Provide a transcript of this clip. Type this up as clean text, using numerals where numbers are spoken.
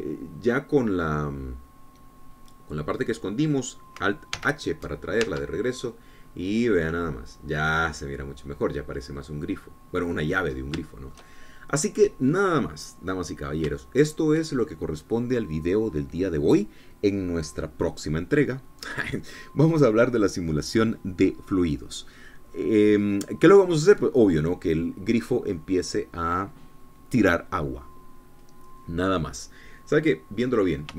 Ya con la parte que escondimos, Alt H para traerla de regreso. Y vean nada más, ya se mira mucho mejor, ya parece más un grifo. Bueno, una llave de un grifo, ¿no? Así que nada más, damas y caballeros, esto es lo que corresponde al video del día de hoy. En nuestra próxima entrega vamos a hablar de la simulación de fluidos. ¿Qué lo vamos a hacer? Pues obvio, ¿no? Que el grifo empiece a tirar agua. Nada más. ¿Sabe qué? Viéndolo bien,